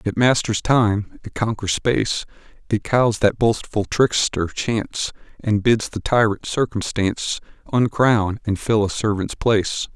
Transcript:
It masters time, it conquers space, it cows that boastful trickster chance, and bids the tyrant circumstance uncrown and fill a servant's place.